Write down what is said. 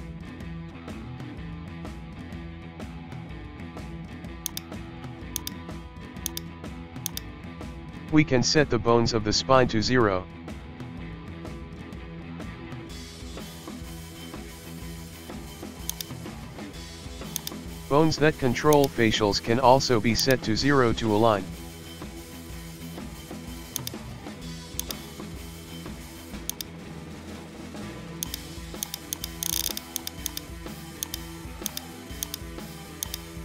We can set the bones of the spine to 0. Bones that control facials can also be set to 0 to align.